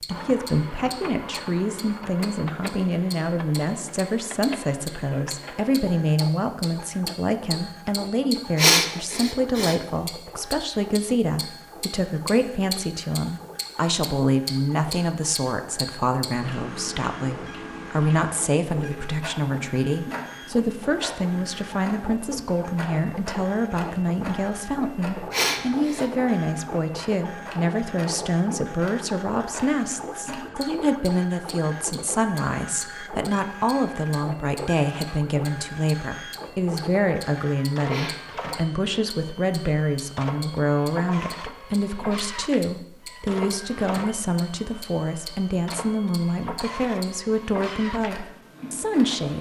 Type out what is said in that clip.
He has been pecking at trees and things and hopping in and out of nests ever since, I suppose. Everybody made him welcome and seemed to like him, and the lady fairies were simply delightful, especially Gazeta, who took a great fancy to him. I shall believe nothing of the sort, said Father Van Hove stoutly. Are we not safe under the protection of our treaty? So the first thing was to find the Princess Goldenhair and tell her about the Nightingale's fountain. And he is a very nice boy, too. Never throws stones at birds or robs nests. The Loon had been in the field since sunrise, but not all of the long bright day had been given to labor. It is very ugly and muddy, and bushes with red berries on them grow around it. And of course, too, they used to go in the summer to the forest and dance in the moonlight with the fairies who adored them both. Sunshade,